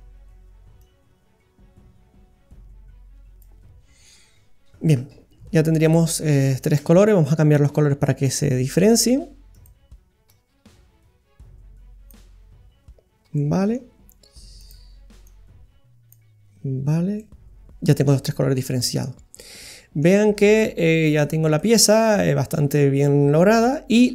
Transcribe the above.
Bien, ya tendríamos 3 colores. Vamos a cambiar los colores para que se diferencien. Vale. Vale. Ya tengo los 3 colores diferenciados. Vean que ya tengo la pieza bastante bien lograda y